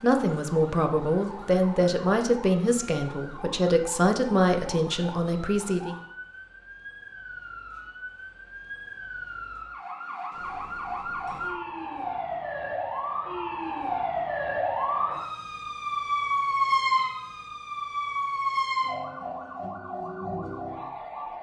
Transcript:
Nothing was more probable than that it might have been his scandal which had excited my attention on a preceding.